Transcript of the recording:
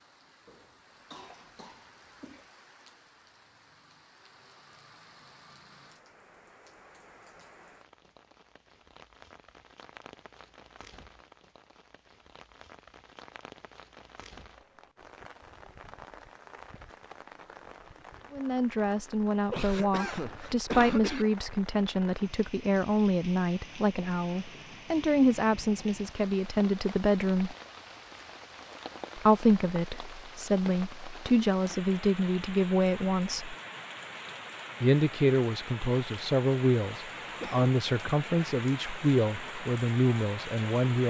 Edwin then dressed and went out for a walk, despite Miss Greaves' contention that he took the air only at night, like an owl, and during his absence Mrs. Kebby attended to the bedroom. "I'll think of it," said Lee, too jealous of his dignity to give way at once. The indicator was composed of several wheels. On the circumference of each wheel were the numerals, and one wheel